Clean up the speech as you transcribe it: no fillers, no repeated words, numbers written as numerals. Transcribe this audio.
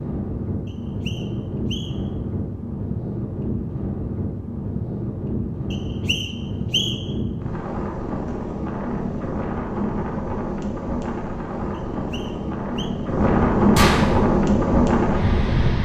(no speech)